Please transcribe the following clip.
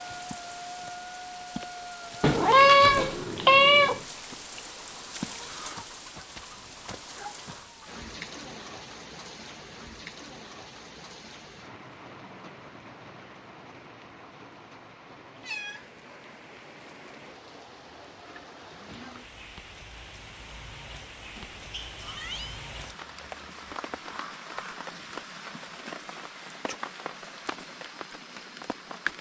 (no speech)